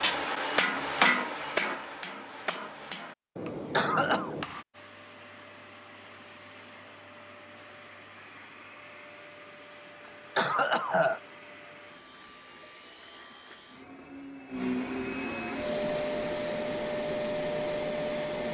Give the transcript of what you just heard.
(no speech)